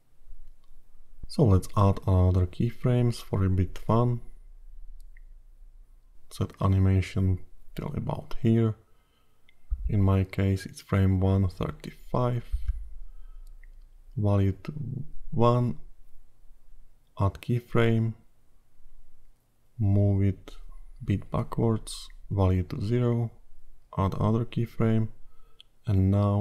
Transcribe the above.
So let's add other keyframes for a bit fun. Set animation till about here. In my case it's frame 135. Value to 1. Add keyframe. Move it a bit backwards. Value to 0. Add other keyframe. And now